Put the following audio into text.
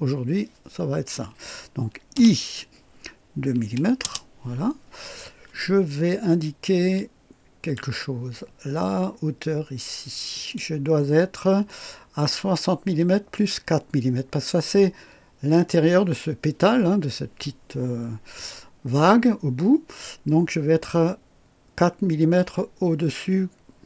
Aujourd'hui, ça va être ça. Donc I 2 mm, voilà. Je vais indiquer quelque chose. La hauteur ici, je dois être à 60 mm plus 4 mm, parce que ça c'est l'intérieur de ce pétale, hein, de cette petite vague au bout. Donc je vais être 4 mm au-dessus